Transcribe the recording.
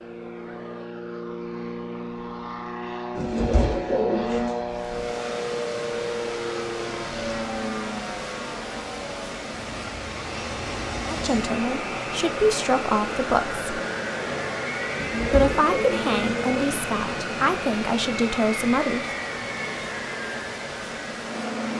Gentleman should be struck off the books. But if I could hang and be scalped, I think I should deter some others.